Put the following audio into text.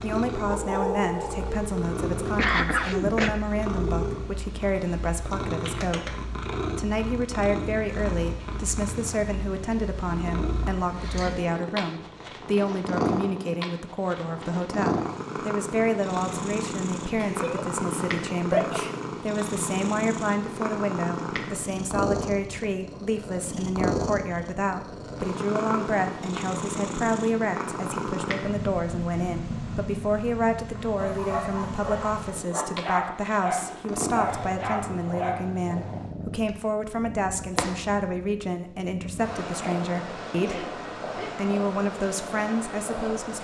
He only paused now and then to take pencil notes of its contents in a little memorandum book which he carried in the breast pocket of his coat. Tonight he retired very early, dismissed the servant who attended upon him, and locked the door of the outer room, the only door communicating with the corridor of the hotel. There was very little alteration in the appearance of the dismal city chamber. There was the same wire blind before the window, the same solitary tree, leafless in the narrow courtyard without, but he drew a long breath and held his head proudly erect as he pushed open the doors and went in. But before he arrived at the door leading from the public offices to the back of the house, he was stopped by a gentlemanly-looking man, who came forward from a desk in some shadowy region and intercepted the stranger. "And you were one of those friends, I suppose, Mr.